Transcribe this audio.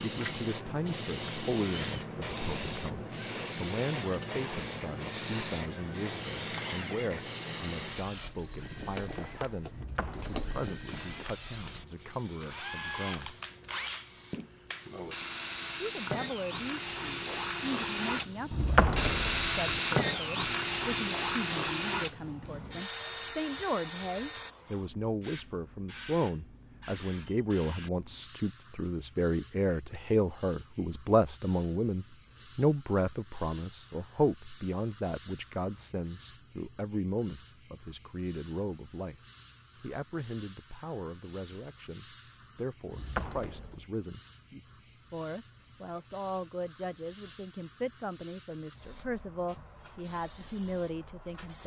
equals to this tiny strip wholly limited of the total count. The land where a faith had started 2,000 years ago, and where, unless God spoke in fire from heaven, it would presently be cut down as a cumberer of the ground. You're the devil, are you? You need to be making up for it, said Philip, looking at Susan and Lisa coming towards them. St. George, hey? There was no whisper from the throne, as when Gabriel had once stooped through this very air to hail her who was blessed among women. No breath of promise or hope beyond that which God sends through every moment of his created robe of light. He apprehended the power of the resurrection. Therefore, Christ was risen. For, whilst all good judges would think him fit company for Mr. Percival, he had the humility to think himself